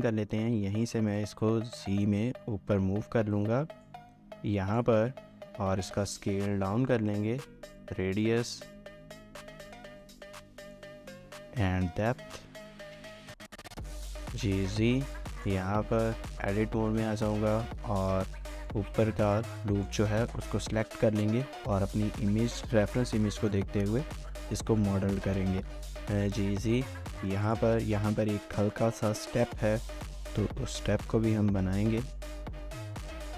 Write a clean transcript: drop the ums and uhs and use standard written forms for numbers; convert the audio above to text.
कर लेते हैं। यहीं से मैं इसको Z में ऊपर मूव कर लूँगा यहाँ पर, और इसका स्केल डाउन कर लेंगे, रेडियस एंड डेप्थ GZ। यहाँ पर एडिट मोड में आ जाऊँगा और ऊपर का लूप जो है उसको सिलेक्ट कर लेंगे और अपनी इमेज, रेफरेंस इमेज को देखते हुए इसको मॉडल करेंगे GZ। यहाँ पर एक हल्का सा स्टेप है तो उस स्टेप को भी हम बनाएंगे।